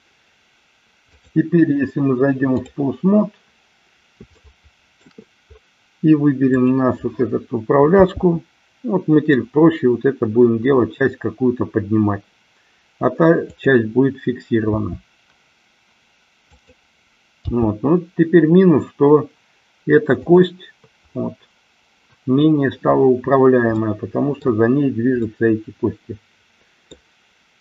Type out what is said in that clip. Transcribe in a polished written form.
Теперь, если мы зайдем в PulseMod и выберем нашу вот эту управляшку, вот мы теперь проще вот это будем делать, часть какую-то поднимать, а та часть будет фиксирована. Вот. Ну, теперь минус, что эта кость вот, менее стала управляемая, потому что за ней движутся эти кости.